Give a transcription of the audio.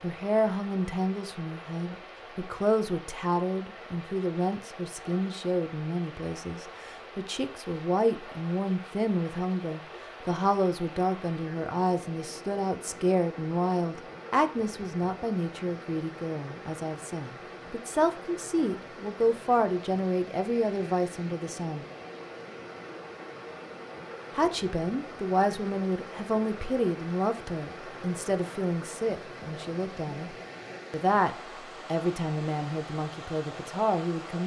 Her hair hung in tangles from her head. Her clothes were tattered, and through the rents her skin showed in many places. Her cheeks were white and worn thin with hunger. The hollows were dark under her eyes, and they stood out scared and wild. Agnes was not by nature a greedy girl, as I have said, but self-conceit will go far to generate every other vice under the sun. Had she been, the wise woman would have only pitied and loved her, instead of feeling sick when she looked at her. For that, every time the man heard the monkey play the guitar, he would come